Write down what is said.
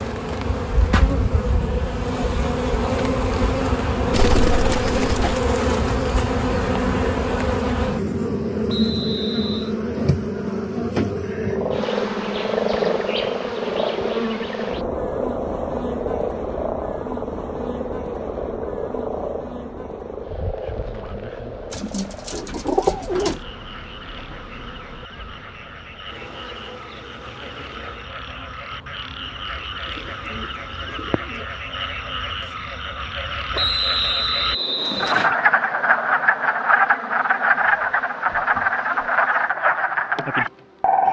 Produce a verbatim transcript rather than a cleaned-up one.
Okay.